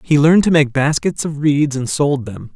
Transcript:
He learned to make baskets of reeds and sold them.